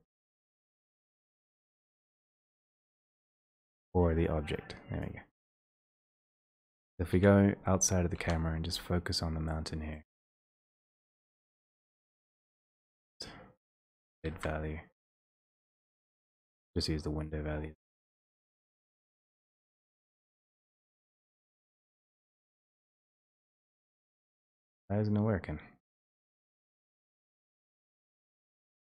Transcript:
or the object. There we go. If we go outside of the camera and just focus on the mountain here, bid value, just use the window value. Why isn't it working?